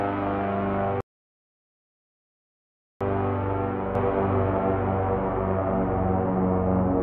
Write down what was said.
(no speech)